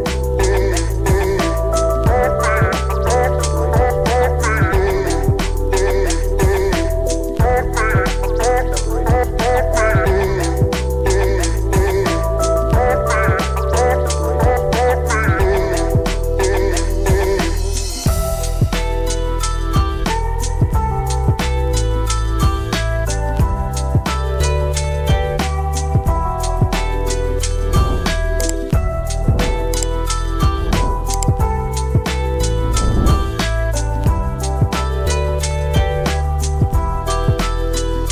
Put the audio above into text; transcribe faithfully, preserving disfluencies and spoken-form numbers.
(no speech)